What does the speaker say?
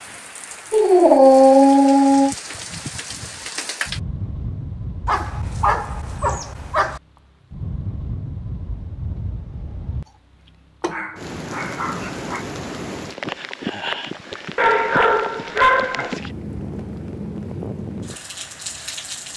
(no speech)